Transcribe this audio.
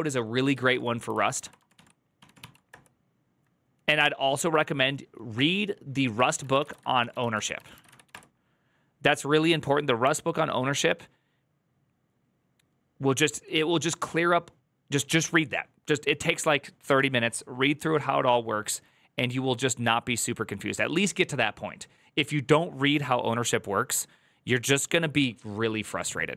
is a really great one for Rust. And I'd also recommend read the Rust book on ownership. That's really important. The Rust book on ownership will just clear up. Just read that. It takes like 30 minutes. Read through it, how it all works, and you will just not be super confused. At least get to that point. If you don't read how ownership works, you're just going to be really frustrated.